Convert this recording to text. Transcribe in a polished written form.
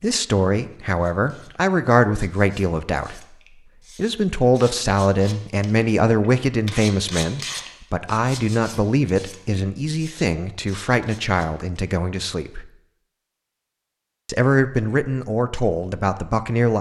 This story, however, I regard with a great deal of doubt. It has been told of Saladin and many other wicked and famous men, but I do not believe it is an easy thing to frighten a child into going to sleep. It's ever been written or told about the Buccaneer